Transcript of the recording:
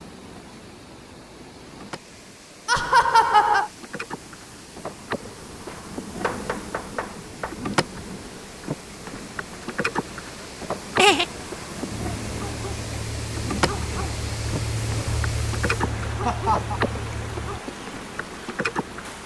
(no speech)